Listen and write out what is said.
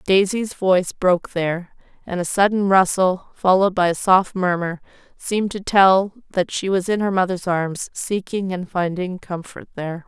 Daisy's voice broke there, and a sudden rustle, followed by a soft murmur, seemed to tell that she was in her mother's arms, seeking and finding comfort there.